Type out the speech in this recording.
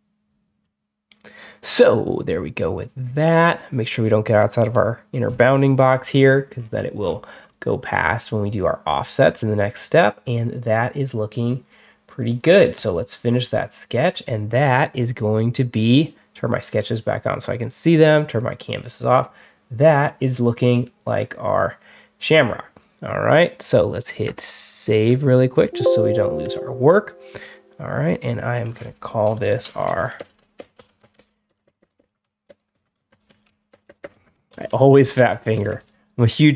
So there we go with that. Make sure we don't get outside of our inner bounding box here, because then it will go past when we do our offsets in the next step. And that is looking pretty good. So let's finish that sketch. And that is going to be, turn my sketches back on so I can see them, turn my canvases off. That is looking like our shamrock. All right, so let's hit save really quick just so we don't lose our work. All right, and I am going to call this our, I always fat finger. I'm a huge